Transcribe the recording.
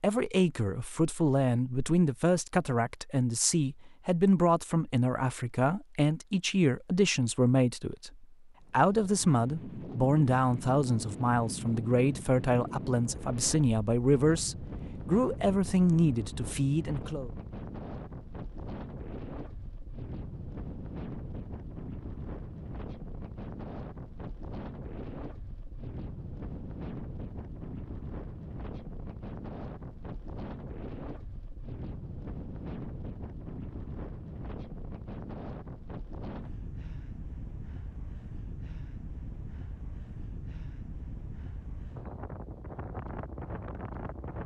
Every acre of fruitful land between the first cataract and the sea had been brought from Inner Africa, and each year additions were made to it. Out of this mud, borne down thousands of miles from the great fertile uplands of Abyssinia by rivers, grew everything needed to feed and clothe.